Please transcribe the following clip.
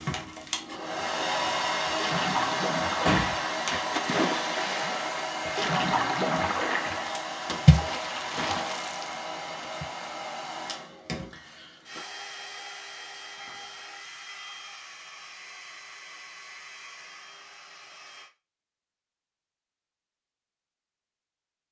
(no speech)